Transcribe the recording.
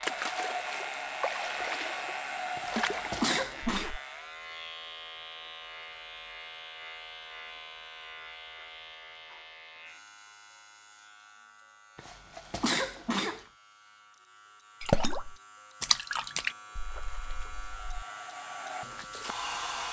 (no speech)